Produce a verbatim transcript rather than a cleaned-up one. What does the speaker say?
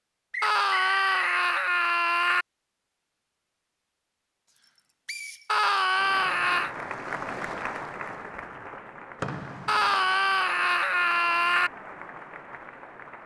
(no speech)